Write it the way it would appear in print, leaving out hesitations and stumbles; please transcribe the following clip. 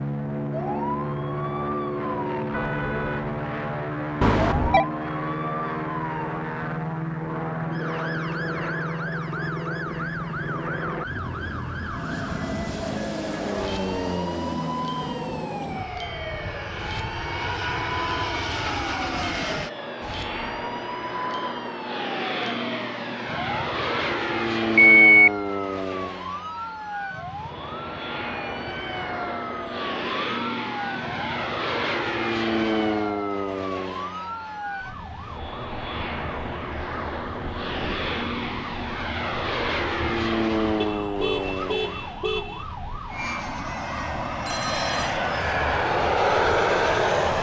(no speech)